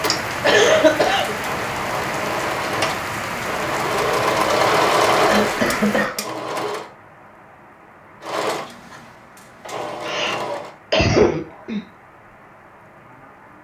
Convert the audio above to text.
(no speech)